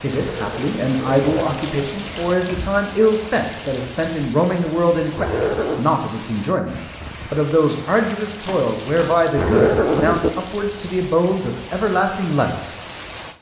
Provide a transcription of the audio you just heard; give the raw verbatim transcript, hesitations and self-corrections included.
Is it happily an idle occupation, or is the time ill spent that is spent in roaming the world in quest, not of its enjoyment, but of those arduous toils whereby the good mount upwards to the abodes of everlasting life?